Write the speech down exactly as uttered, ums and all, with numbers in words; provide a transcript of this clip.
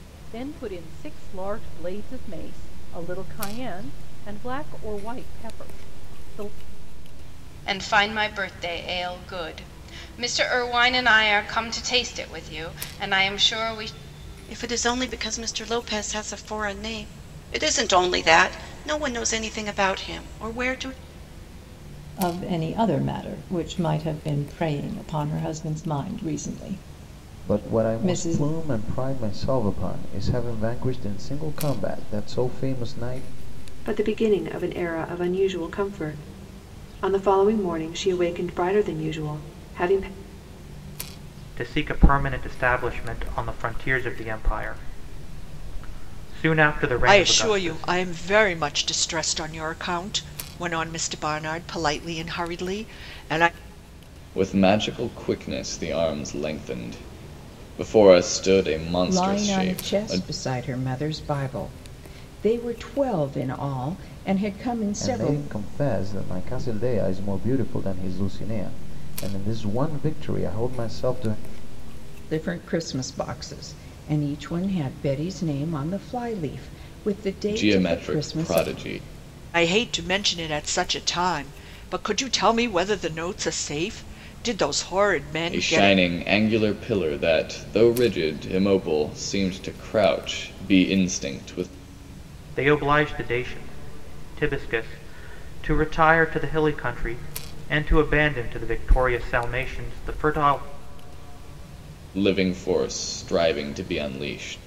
Then put in six large blades of mace, a little cayenne, and black or white pepper. The and find my birthday ale good. Mister Irwine and I are come to taste it with you, and I am sure we... If it is only because Mister Lopez has a foreign name. It isn't only that. No one knows anything about him, or where to... Of any other matter which might have been preying upon her husband's mind recently. But what I must Missus plume and pride myself upon is having vanquished in single combat that so famous knight. But the beginning of an era of unusual comfort. On the following morning she awakened brighter than usual, having to seek a permanent establishment on the frontiers of the Empire. Soon after the reign I of assure Augustus, you, I am very much distressed on your account, went on Mister Barnard politely and hurriedly, and I... With magical quickness the arms lengthened. Before us stood a monstrous shape. Lying on a chest a... beside her mother's Bible. They were twelve in all, and had come in several... And they confess that my Casildea is more beautiful than his Dulcinea, and in this one victory I hold myself to... different Christmas boxes, and each one had Betty's name on the flyleaf, with the date Geometric of the Christmas... prodigy. I hate to mention it at such a time, but could you tell me whether the notes are safe? Did those horrid men a get... A shining, angular pillar that, though rigid, immobile, seemed to crouch, be instinct with... They obliged the Dacian, Tibiscus, to retire to the hilly country, and to abandon to the victorious Salmatians the fertile living force striving to be unleashed.